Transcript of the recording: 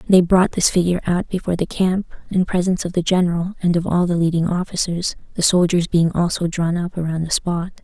They brought this figure out before the camp, in presence of the general and of all the leading officers, the soldiers being also drawn up around the spot.